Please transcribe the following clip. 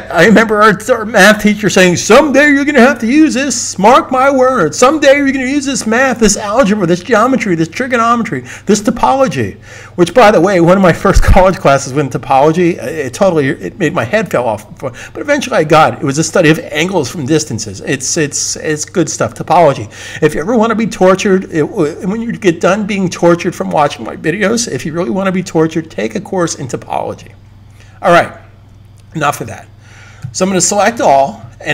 I remember our math teacher saying, someday you're going to have to use this, mark my words. Someday you're going to use this math, this algebra, this geometry, this trigonometry, this topology. Which, by the way, one of my first college classes with topology, it made my head fall off. But eventually I got it. It was a study of angles from distances. It's good stuff, topology. If you ever want to be tortured, when you get done being tortured from watching my videos, if you really want to be tortured, take a course in topology. All right, enough of that. So I'm going to select all,